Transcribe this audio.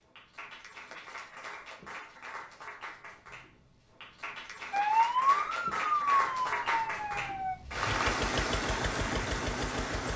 (no speech)